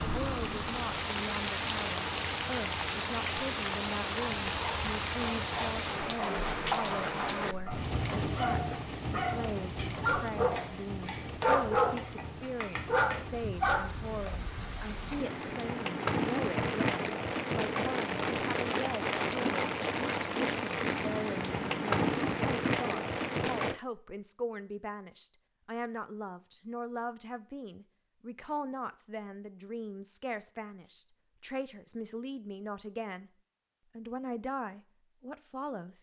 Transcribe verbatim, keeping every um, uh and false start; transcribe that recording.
world is not beyond the power. Earth is not hidden in that wind. Who frees dark pen, hour to hour. The sot, the slave, prey, doom. So speaks experience, sage and horror. I see it plainly, know it well. Like one who having read the story, each incident therein contained. False thought, false hope in scorn be banished. I am not loved, nor loved have been. Recall not, then, the dreams scarce vanished. Traitors mislead me not again. And when I die, what follows?